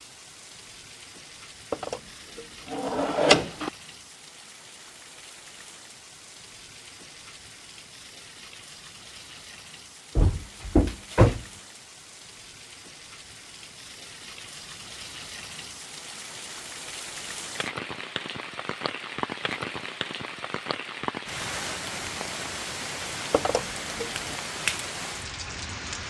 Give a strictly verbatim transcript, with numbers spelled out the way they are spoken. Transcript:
(no speech)